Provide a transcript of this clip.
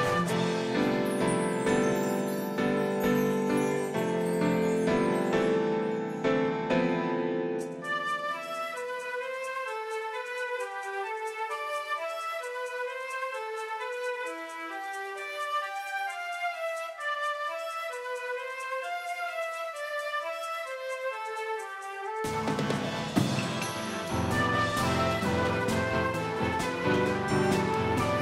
(no speech)